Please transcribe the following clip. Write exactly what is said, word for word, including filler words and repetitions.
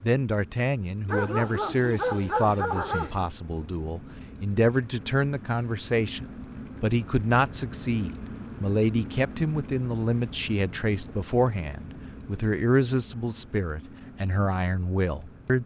Then D'Artagnan, who had never seriously thought of this impossible duel, endeavored to turn the conversation; but he could not succeed. Milady kept him within the limits she had traced beforehand, with her irresistible spirit and her iron will.